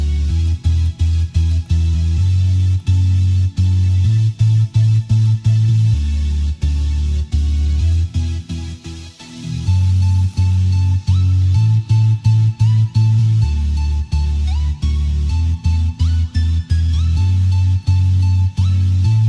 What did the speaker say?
(no speech)